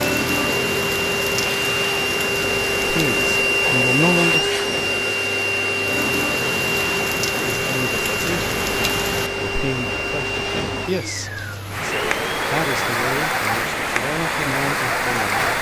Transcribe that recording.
We will no longer yes. So that is the way in which the Corona command is delivered.